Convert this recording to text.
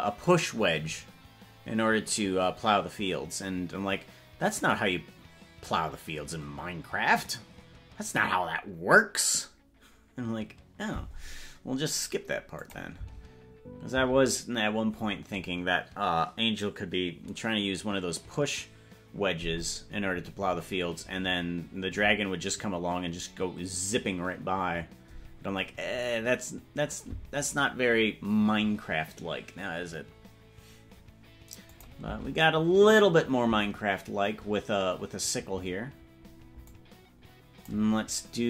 a push wedge in order to plow the fields. And I'm like, that's not how you plow the fields in Minecraft. That's not how that works. And I'm like, oh, we'll just skip that part then. Because I was at one point thinking that Angel could be trying to use one of those push wedges in order to plow the fields, and then the dragon would just come along and just go zipping right by. But I'm like, that's not very Minecraft-like now, is it? But we got a little bit more Minecraft-like with a sickle here. And let's do